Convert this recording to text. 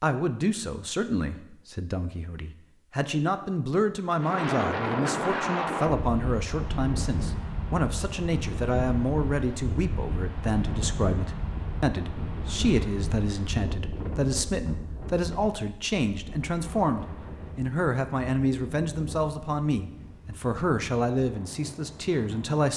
"I would do so, certainly," said Don Quixote, "had she not been blurred to my mind's eye by the misfortune that fell upon her a short time since, one of such a nature that I am more ready to weep over it than to describe it. Enchanted, she it is that is enchanted, that is smitten, that is altered, changed, and transformed. In her have my enemies revenged themselves upon me, and for her shall I live in ceaseless tears until I